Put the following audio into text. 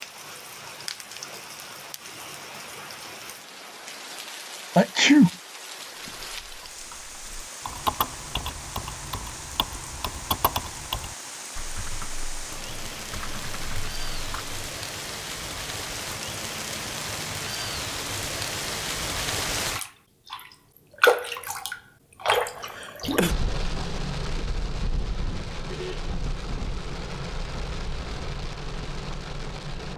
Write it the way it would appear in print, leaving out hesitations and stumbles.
Achoo!